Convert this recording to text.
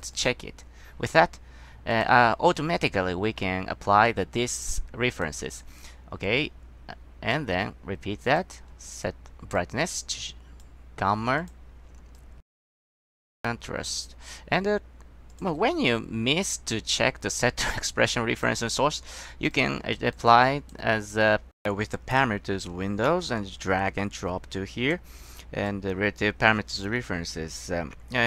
check it. With that, automatically we can apply the this references. Okay, and then repeat that. Set brightness, gamma, contrast, and when you miss to check the set expression reference and source, you can apply as with the parameters windows and drag and drop to here, and the relative parameters references.